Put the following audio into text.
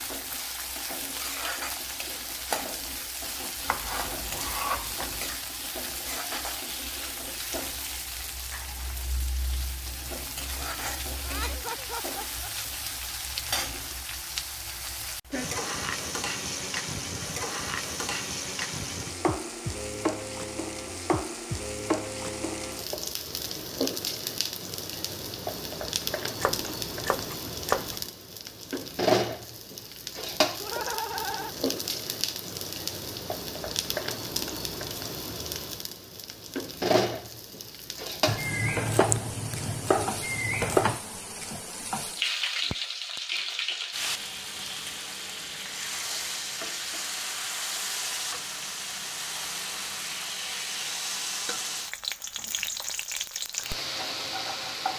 (no speech)